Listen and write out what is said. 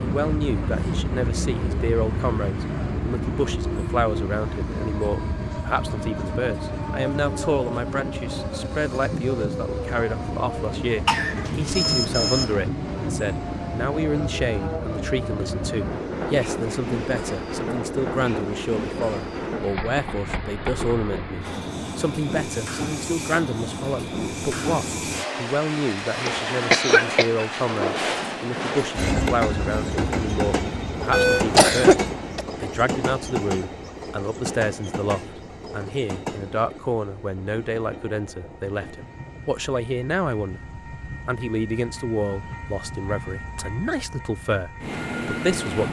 He well knew that he should never see his dear old comrades, the little bushes and the flowers around him anymore, perhaps not even the birds. I am now tall and my branches spread like the others that were carried off last year. He seated himself under it and said, now we are in the shade and the tree can listen too. Yes, then something better, something still grander will surely follow. Or wherefore should they thus ornament me? Something better, something still grander must follow. But what? He well knew that he should never see his dear old comrades, the little bushes and flowers around him anymore, perhaps not even the birds. They dragged him out of the room and up the stairs into the loft, and here, in a dark corner where no daylight could enter, they left him. What shall I hear now, I wonder? And he leaned against the wall, lost in reverie. It's a nice little fur, but this was what